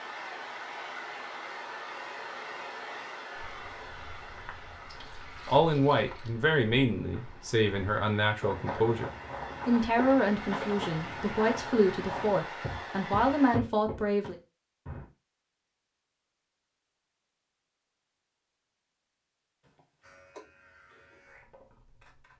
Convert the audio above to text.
All in white, and very maidenly, save in her unnatural composure. In terror and confusion, the whites flew to the fort, and while the men fought bravely,